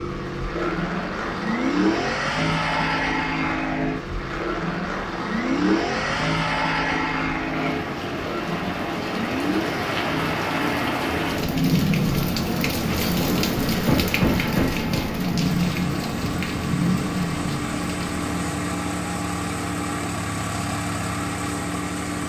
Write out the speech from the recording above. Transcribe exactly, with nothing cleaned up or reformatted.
(no speech)